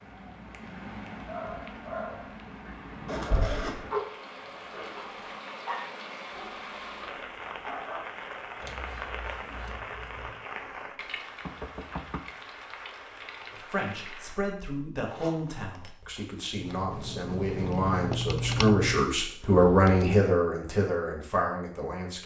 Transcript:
French spread through the whole town. You could see knots and waving lines of skirmishers who are running hither and thither and firing at the landscape.